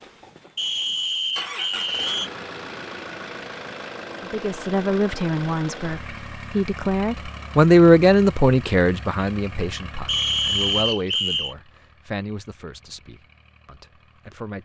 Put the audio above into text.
The biggest that ever lived here in Winesburg, he declared. When they were again in the pony carriage behind the impatient Puck, and were well away from the door, Fanny was the first to speak. And for my